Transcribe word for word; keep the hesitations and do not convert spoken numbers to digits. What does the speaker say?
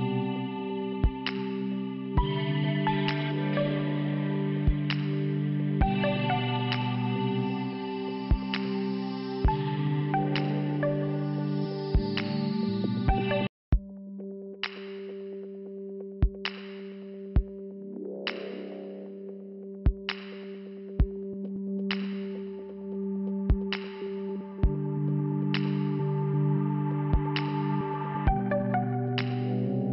(no speech)